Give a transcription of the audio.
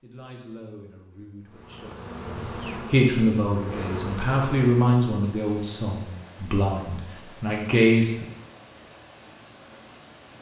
It lies low in a rude but sheltered place, hid from the vulgar gaze, and powerfully reminds one of the old song, Blind, and I gaze